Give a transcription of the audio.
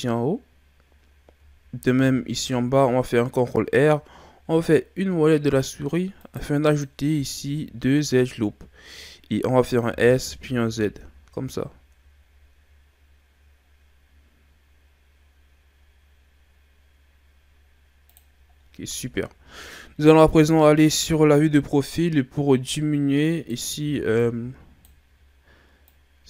en haut. De même, ici en bas, on va faire un CTRL R. On va faire une molette de la souris afin d'ajouter ici 2 edge loops. Et on va faire un S puis un Z, comme ça. Ok, super. Nous allons à présent aller sur la vue de profil pour diminuer ici